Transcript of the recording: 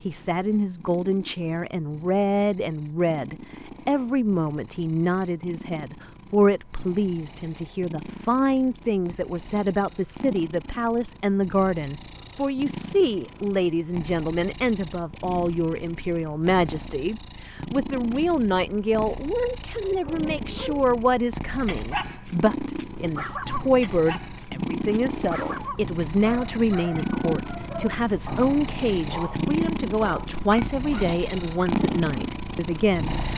He sat in his golden chair and read and read. Every moment he nodded his head, for it pleased him to hear the fine things that were said about the city, the palace, and the garden. For you see, ladies and gentlemen, and above all your imperial majesty, with the real nightingale, one can never make sure what is coming. But in this toy bird, everything is settled. It was now to remain at court, to have its own cage with freedom to go out twice every day and once at night. And again,